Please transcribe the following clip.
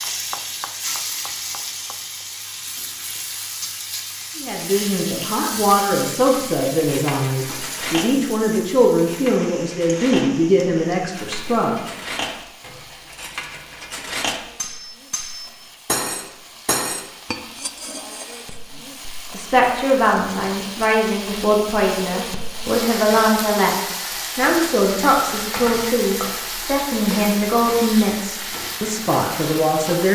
He had visions of hot water and soap suds in his eyes, with each one of the children feeling it was their duty to give him an extra scrub. The spectre of Valentine, rising before the poisoner, would have alarmed her less. Now he saw the tops of the tall trees, beckoning him in the golden mist, the spot for the loss of their